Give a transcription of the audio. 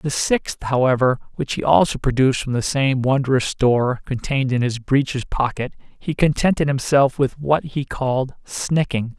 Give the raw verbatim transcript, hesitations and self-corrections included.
The sixth, however, which he also produced from the same wondrous store contained in his breeches pocket, he contented himself with what he called snicking.